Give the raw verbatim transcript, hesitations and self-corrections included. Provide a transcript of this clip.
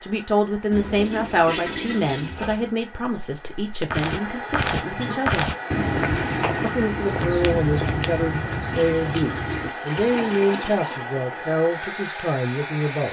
to be told within the same half hour by two men that I had made promises to each of them inconsistent with each other. Looking into the colonel and his confederate say adieu, and they remained passive while Carol took his time looking about.